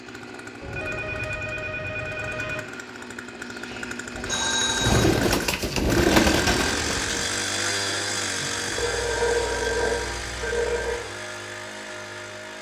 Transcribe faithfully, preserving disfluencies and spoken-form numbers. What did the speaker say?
(no speech)